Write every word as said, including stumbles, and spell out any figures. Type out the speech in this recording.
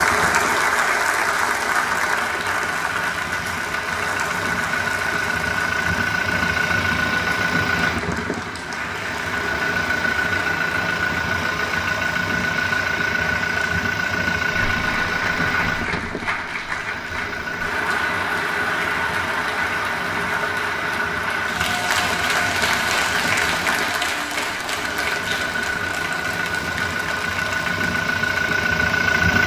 (no speech)